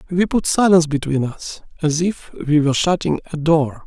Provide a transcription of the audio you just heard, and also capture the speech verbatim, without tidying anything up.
We put silence between us, as if we were shutting a door.